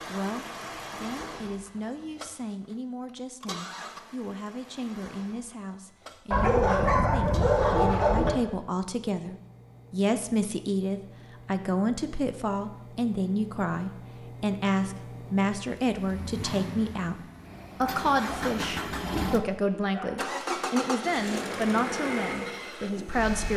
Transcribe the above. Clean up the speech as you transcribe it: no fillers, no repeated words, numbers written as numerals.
Well, then it is no use saying any more just now. You will have a chamber in this house, and you will never think, and at my table altogether. Yes, Missy Edith, I go into Pitfall, and then you cry, and ask Master Edward to take me out. A codfish, Brooke echoed blankly, and it was then, but not till then, that his proud spirit